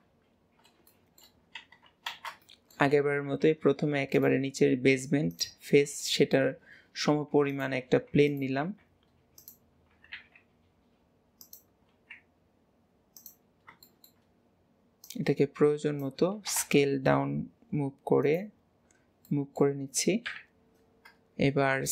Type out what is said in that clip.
আগেরবারের মতোই প্রথমে একেবারে নিচের বেসমেন্ট ফেস সেটার সমপরিমাণ একটা প্লেন নিলাম, এটাকে প্রয়োজন মতো স্কেল ডাউন মুভ করে নিচ্ছি। এবার